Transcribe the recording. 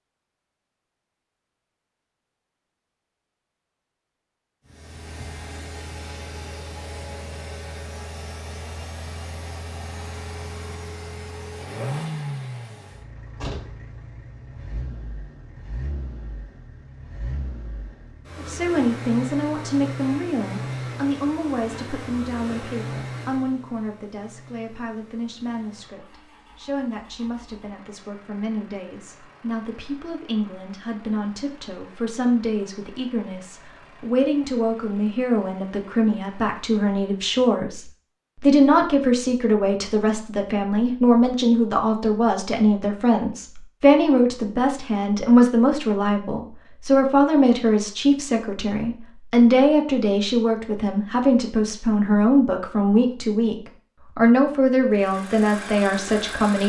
So many things, and I want to make them real. And the only way is to put them down on paper. On one corner of the desk lay a pile of finished manuscript, showing that she must have been at this work for many days. Now the people of England had been on tiptoe for some days with eagerness, waiting to welcome the heroine of the Crimea back to her native shores. They did not give her secret away to the rest of the family, nor mention who the author was to any of their friends. Fanny wrote the best hand and was the most reliable, so her father made her his chief secretary, and day after day she worked with him, having to postpone her own book from week to week. Are no further real than as they are such combinations